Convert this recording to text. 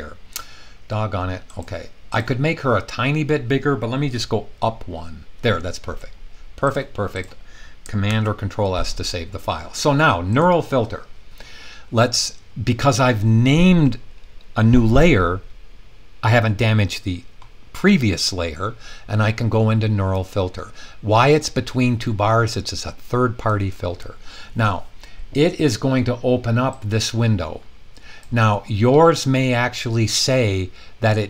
Doggone it. Okay. I could make her a tiny bit bigger, but let me just go up one. There, that's perfect. Perfect, perfect. Command or Control S to save the file. So now, neural filter. Because I've named a new layer, I haven't damaged the previous layer, and I can go into neural filter. Why it's between two bars? It's just a third-party filter. Now, it is going to open up this window. Now, yours may actually say that